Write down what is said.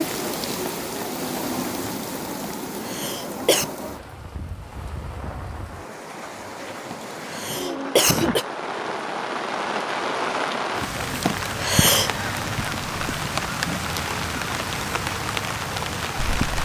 (no speech)